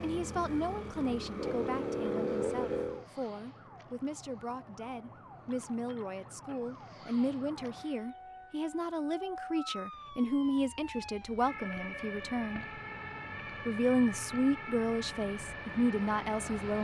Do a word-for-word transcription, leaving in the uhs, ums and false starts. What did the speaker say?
and he has felt no inclination to go back to England himself, for, with Mister Brock dead, Miss Milroy at school, and Midwinter here, he has not a living creature in whom he is interested to welcome him if he returned. Revealing the sweet, girlish face, if needed not Elsie's low